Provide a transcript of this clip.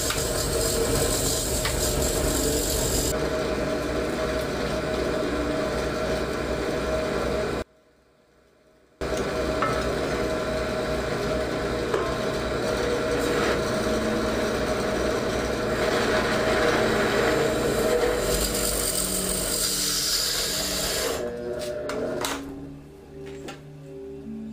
(no speech)